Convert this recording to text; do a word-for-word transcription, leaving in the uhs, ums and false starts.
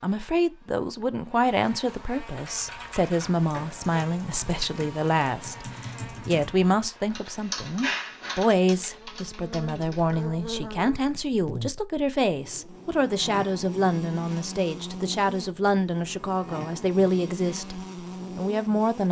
"I'm afraid those wouldn't quite answer the purpose," said his mamma, smiling, "especially the last. Yet we must think of something." "Boys," whispered their mother warningly, "she can't answer you. Just look at her face." What are the shadows of London on the stage to the shadows of London or Chicago as they really exist? And we have more than